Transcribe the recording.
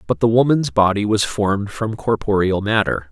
but the woman's body was formed from corporeal matter.